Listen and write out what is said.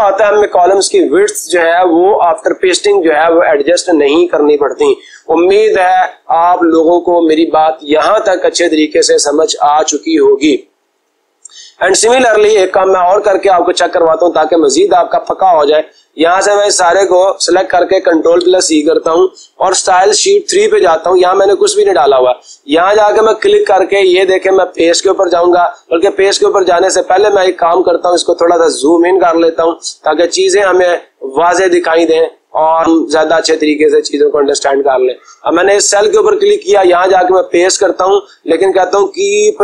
आता है हमें कॉलम्स की विड्थ जो है वो आफ्टर पेस्टिंग जो है वो एडजस्ट नहीं करनी पड़ती। उम्मीद है आप लोगों को मेरी बात यहां तक अच्छे तरीके से समझ आ चुकी होगी। एंड सिमिलरली एक काम मैं और करके आपको चेक करवाता हूं ताकि मजीद आपका पक्का हो जाए। यहां से मैं सारे को सिलेक्ट करके Ctrl+C करता हूं और स्टाइल शीट 3 पे जाता हूं। यहां मैंने कुछ भी नहीं डाला हुआ। यहां जाके मैं क्लिक करके ये देखें मैं पेज के ऊपर जाऊंगा, बल्कि पेज के ऊपर जाने से पहले मैं एक काम करता हूं, इसको थोड़ा सा जूम इन कर लेता हूं ताकि चीजें हमें वाज़ेह दिखाई दें और हम ज्यादा अच्छे तरीके से चीजों को अंडरस्टैंड कर लें। अब मैंने इस सेल के ऊपर क्लिक किया, यहाँ जाके मैं पेस्ट करता हूँ, लेकिन कहता हूँ कीप